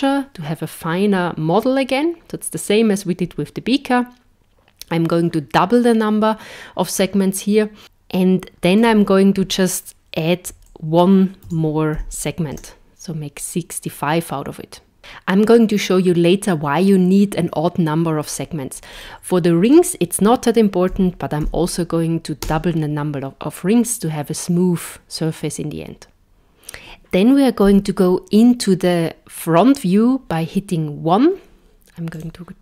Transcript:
to have a finer model again. That's the same as we did with the beaker. I'm going to double the number of segments here, and then I'm going to just add one more segment, so make 65 out of it. I'm going to show you later why you need an odd number of segments. For the rings, it's not that important, but I'm also going to double the number of rings to have a smooth surface in the end. Then we are going to go into the front view by hitting 1. I'm going to